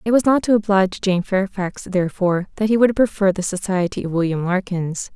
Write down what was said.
It was not to oblige Jane Fairfax, therefore, that he would have preferred the society of William Larkins.